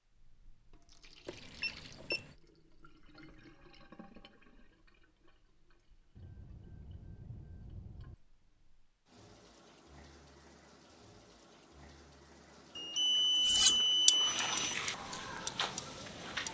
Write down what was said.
(no speech)